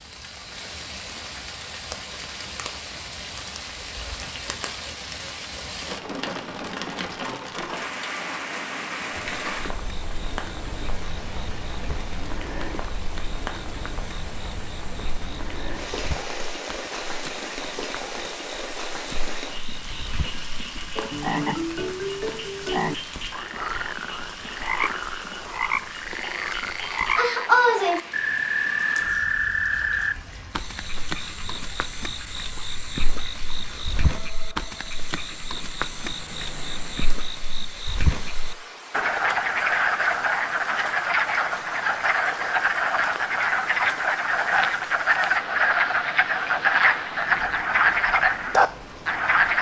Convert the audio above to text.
Ozi.